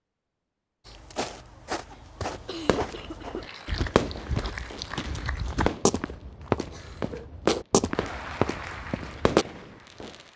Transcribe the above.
(no speech)